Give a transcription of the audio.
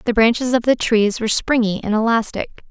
The branches of the trees were springy and elastic.